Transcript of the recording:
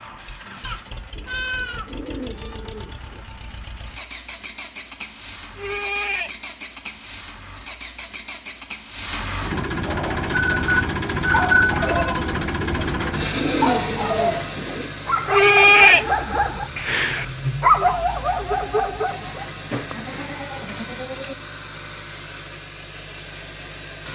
(no speech)